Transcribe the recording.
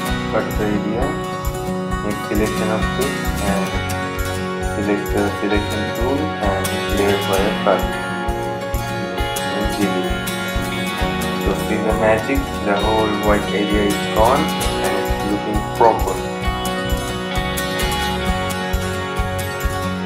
cut the area, make selection of this and select the selection tool and layer by a cut. So see the magic, the whole white area is gone and it's looking proper.